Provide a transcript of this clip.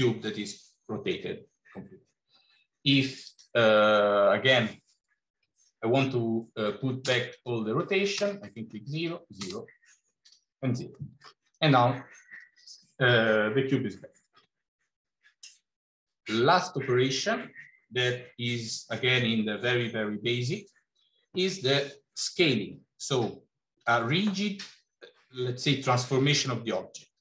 tube that is rotated completely. If, again, I want to put back all the rotation, I can click 0, 0, and 0. And now the cube is back. Last operation that is, again, in the very, very basic, is the scaling. So a rigid, let's say, transformation of the object.